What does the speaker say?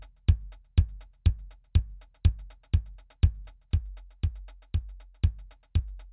(no speech)